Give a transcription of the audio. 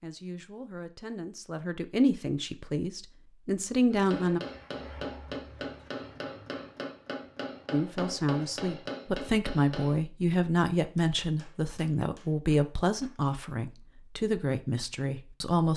As usual, her attendants let her do anything she pleased, and sitting down on a fell sound asleep. But think, my boy, you have not yet mentioned the thing that will be a pleasant offering to the great mystery. It's almost